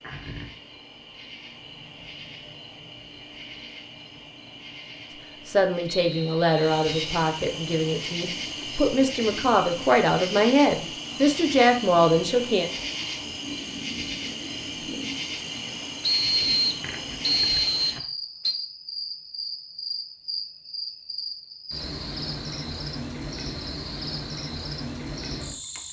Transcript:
Suddenly taking a letter out of his pocket and giving it to me put Mr. Micawber quite out of my head. Mr. Jack Maldon shook hands.